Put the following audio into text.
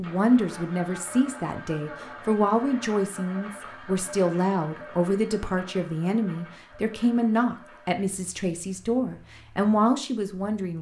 Wonders would never cease that day, for while rejoicings were still loud over the departure of the enemy, there came a knock at Mrs. Tracy's door, and while she was wondering